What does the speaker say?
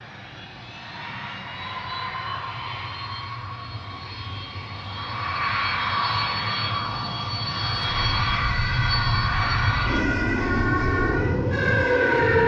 (no speech)